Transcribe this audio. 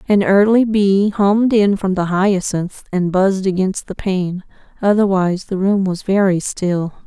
An early bee hummed in from the hyacinth and buzzed against the pane. Otherwise, the room was very still.